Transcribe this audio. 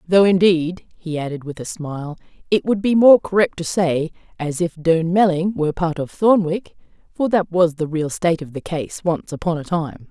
Though indeed, he added with a smile, it would be more correct to say, as if Durnmelling were part of Thornwick, for that was the real state of the case once upon a time.